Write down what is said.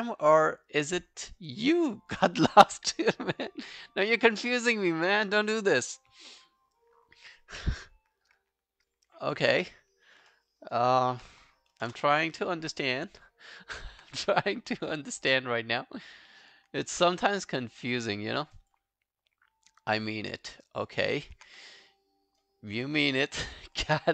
or is it you got lost? Man, no, you're confusing me, man. Don't do this. Okay. I'm trying to understand. I'm trying to understand right now. It's sometimes confusing, you know? I mean it. Okay. You mean it. God.